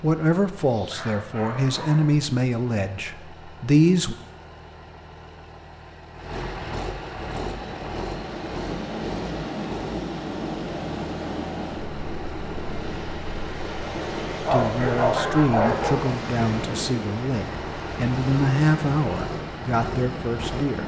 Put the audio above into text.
Whatever faults, therefore, his enemies may allege, these Delaware Stream trickled down to Cedar Lake, and within a half hour got their first deer.